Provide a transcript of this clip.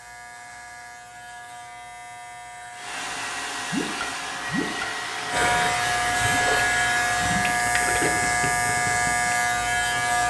(no speech)